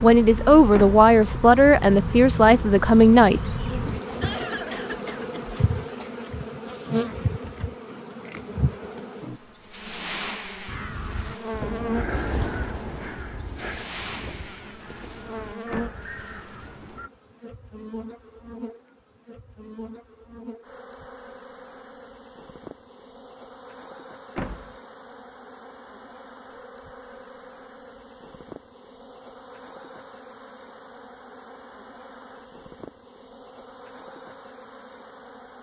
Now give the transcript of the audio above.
When it is over, the wires splutter and the fierce life of the coming night.